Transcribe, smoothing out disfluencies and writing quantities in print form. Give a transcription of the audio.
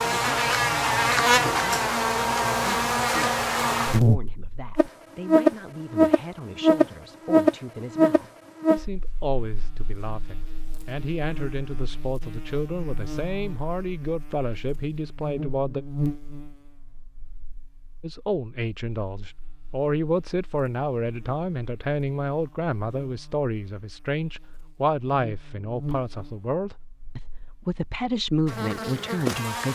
Warn him of that. They might not leave him a head on his shoulders or a tooth in his mouth. He seemed always to be laughing, and he entered into the sports of the children with the same hearty good fellowship he displayed toward his own age indulged. Or he would sit for an hour at a time entertaining my old grandmother with stories of his strange, wild life in all parts of the world. With a pettish movement returned to her